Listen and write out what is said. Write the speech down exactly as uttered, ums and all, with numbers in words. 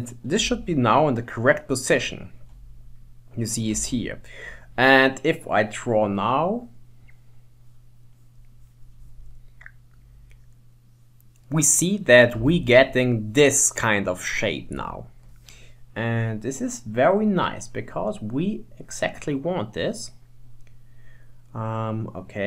This should be now in the correct position. You see is here. And if I draw now, we see that we getting this kind of shape now. And this is very nice because we exactly want this. Um, okay.